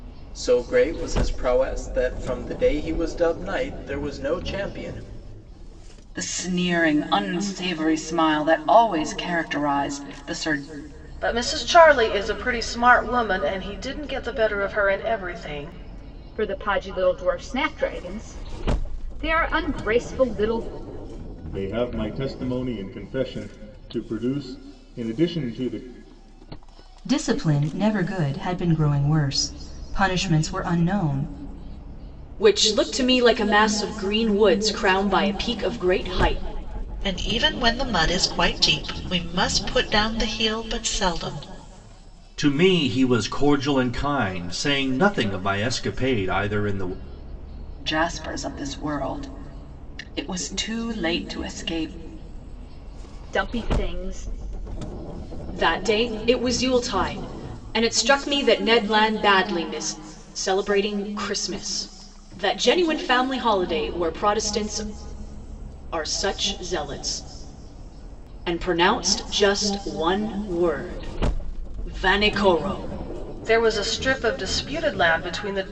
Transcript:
So great was his prowess that from the day he was dubbed knight there was no champion. The sneering, unsavory smile that always characterized the surgeon. But Mrs. Charlie is a pretty smart woman, and he didn't get the better of her in everything. For the podgy little dwarf snapdragons, they are ungraceful little... They have my testimony and confession to produce, in addition to the... Discipline, never good, had been growing worse. Punishments were unknown. Which looked to me like a mass of green woods crowned by a peak of great height. And even when the mud is quite deep, we must put down the heel but seldom. To me he was cordial and kind, saying nothing of my escapade either in the Jaspers of this world. It was too late to escape. Dumpy things. That day, it was Yuletide, and it struck me that Ned Land badly missed celebrating Christmas. That genuine family holiday where Protestants are such zealots. And pronounced just one word. Vanikoro. There was a strip of disputed land between the